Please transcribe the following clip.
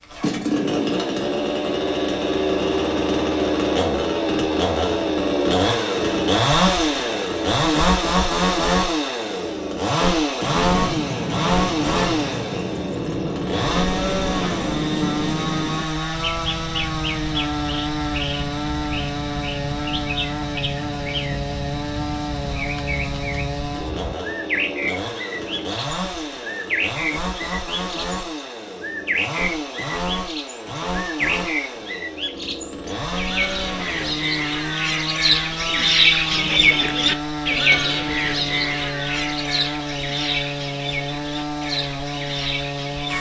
(no speech)